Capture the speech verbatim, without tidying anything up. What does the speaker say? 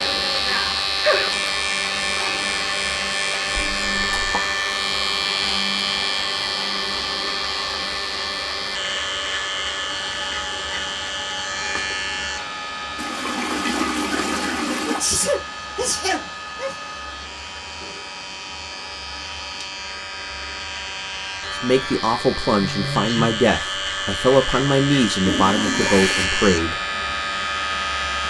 Make the awful plunge and find my death. I fell upon my knees in the bottom of the boat and prayed.